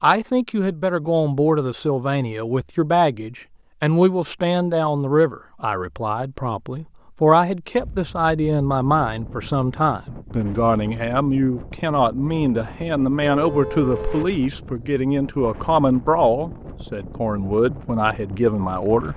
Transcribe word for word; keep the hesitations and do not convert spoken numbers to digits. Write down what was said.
I think you had better go on board of the Sylvania with your baggage, and we will stand down the river," I replied promptly, for I had kept this idea in my mind for some time. "Then, Garningham, you cannot mean to hand the man over to the police for getting into a common brawl," said Cornwood, when I had given my order.